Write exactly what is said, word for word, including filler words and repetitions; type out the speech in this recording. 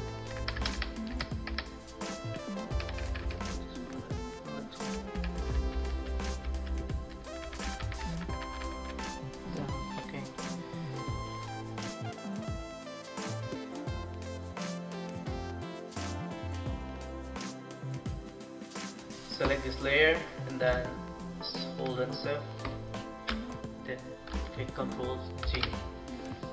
Select this layer and then hold and shift, then click control G.